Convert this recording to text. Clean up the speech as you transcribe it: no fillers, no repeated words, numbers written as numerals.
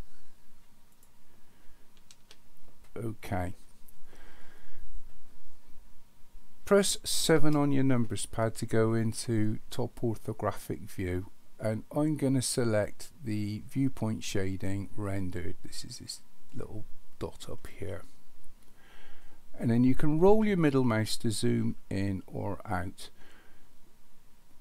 Okay. Press 7 on your numbers pad to go into top orthographic view, and I'm going to select the viewpoint shading rendered. This is this little dot up here, and then you can roll your middle mouse to zoom in or out.